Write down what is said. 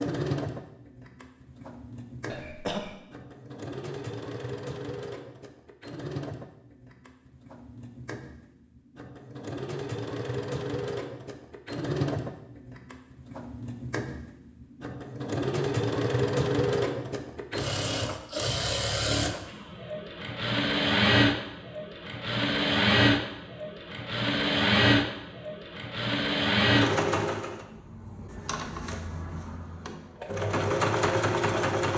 (no speech)